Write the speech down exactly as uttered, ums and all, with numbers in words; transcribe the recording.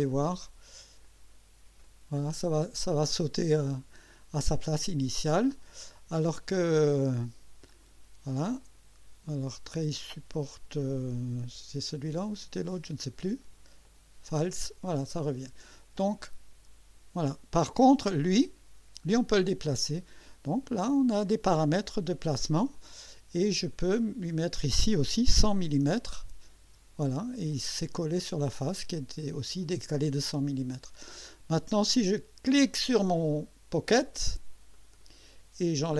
voir. Voilà, ça va, ça va sauter euh, à sa place initiale. Alors que, euh, voilà, alors trace supporte, euh, c'est celui-là ou c'était l'autre, je ne sais plus. False, voilà, ça revient. Donc, voilà. Par contre, lui, lui, on peut le déplacer. Donc là, on a des paramètres de placement. Et je peux lui mettre ici aussi cent millimètres. Voilà, et il s'est collé sur la face qui était aussi décalée de cent millimètres. Maintenant, si je clique sur mon Pocket et j'enlève